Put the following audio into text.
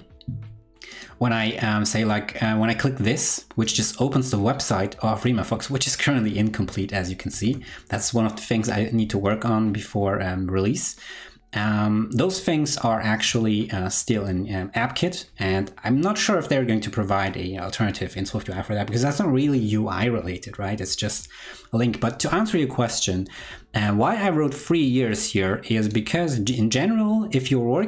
when I say like, when I click this, which just opens the website of RemaFox, which is currently incomplete, as you can see. That's one of the things I need to work on before release. Those things are actually still in AppKit, and I'm not sure if they're going to provide an alternative in SwiftUI for that, because that's not really UI related, right? It's just a link. But to answer your question, why I wrote 3 years here is because in general, if you're working